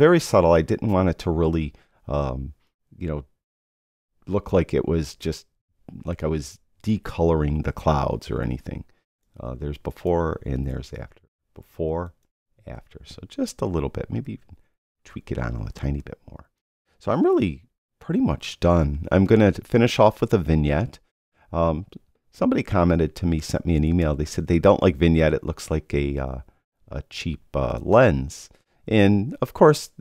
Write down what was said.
very subtle. I didn't want it to really, you know, look like it was just like I was decoloring the clouds or anything. There's before and there's after. Before, after. So just a little bit, maybe even tweak it on a tiny bit more. So I'm really pretty much done. I'm going to finish off with a vignette. Somebody commented to me, sent me an email. They said they don't like vignette. It looks like a cheap lens. And of course,